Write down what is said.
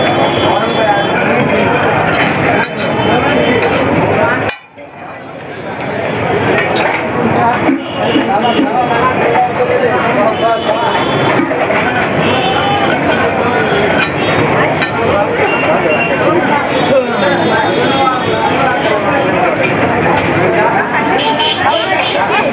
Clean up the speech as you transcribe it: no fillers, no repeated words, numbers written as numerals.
(no speech)